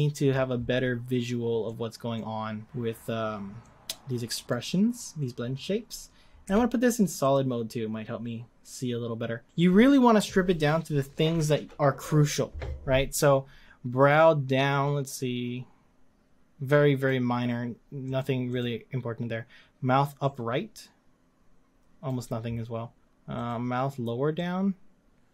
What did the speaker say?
need to have a better visual of what's going on with these expressions, these blend shapes. And I want to put this in solid mode too. It might help me see a little better. You really want to strip it down to the things that are crucial, right? So brow down, let's see, very, very minor, nothing really important there. Mouth upright, almost nothing as well. Mouth lower down,